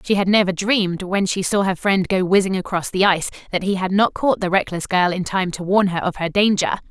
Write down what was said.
She had never dreamed, when she saw her friend go whizzing across the ice, that he had not caught the reckless girl in time to warn her of her danger.